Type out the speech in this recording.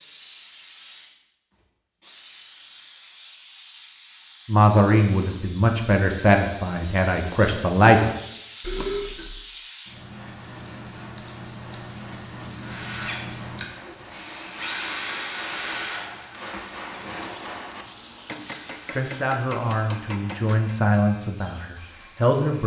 Mazarin would have been much better satisfied had I crushed the light. Stretched out her arm to enjoin silence about her, held her breath.